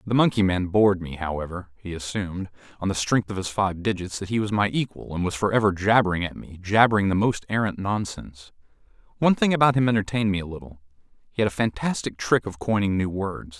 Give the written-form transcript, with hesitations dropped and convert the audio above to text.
The monkey man bored me, however. He assumed, on the strength of his 5 digits, that he was my equal and was forever jabbering at me, jabbering the most errant nonsense. One thing about him entertained me a little. He had a fantastic trick of coining new words.